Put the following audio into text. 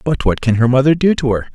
But what can her mother do to her?